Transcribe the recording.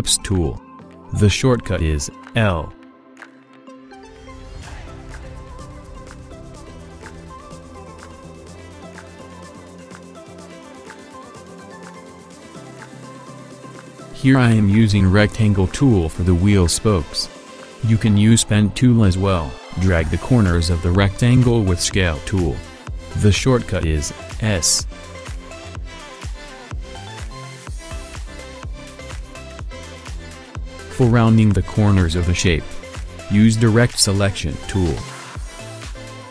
Ellipse tool. The shortcut is L. Here I am using rectangle tool for the wheel spokes. You can use pen tool as well. Drag the corners of the rectangle with scale tool. The shortcut is S. For rounding the corners of the shape, use direct selection tool.